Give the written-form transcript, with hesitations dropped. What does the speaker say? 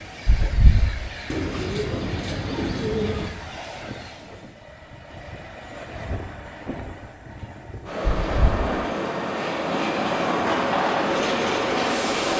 (no speech)